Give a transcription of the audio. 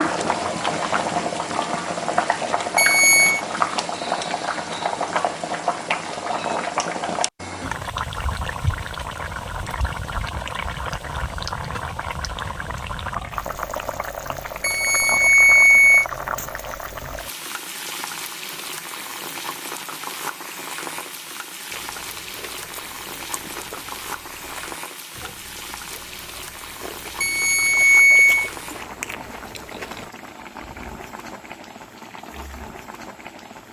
(no speech)